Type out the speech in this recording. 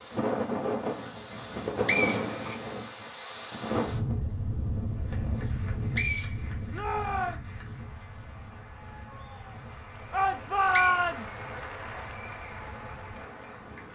(no speech)